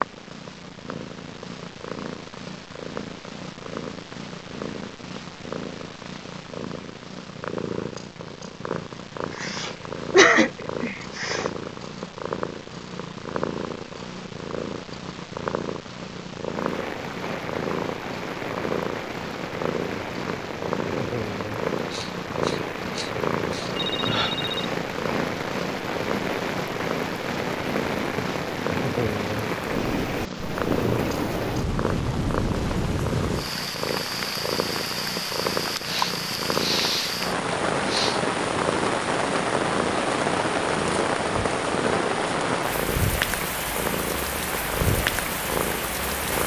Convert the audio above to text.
(no speech)